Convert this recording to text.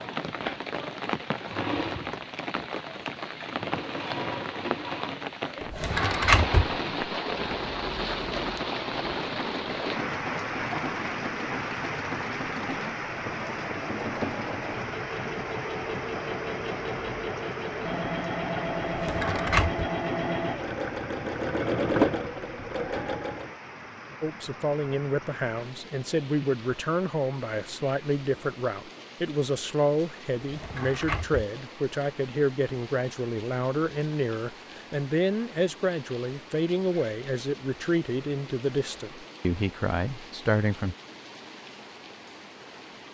Hopes of falling in with the hounds and said we would return home by a slightly different route. It was a slow, heavy, measured tread, which I could hear getting gradually louder and nearer, and then as gradually fading away as it retreated into the distance. He cried, starting from